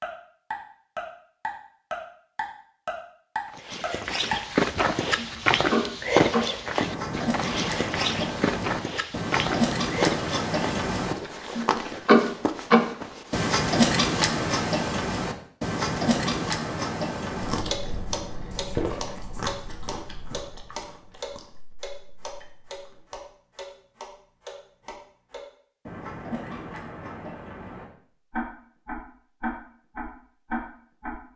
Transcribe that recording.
(no speech)